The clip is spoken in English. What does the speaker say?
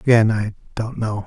Again, I don't know.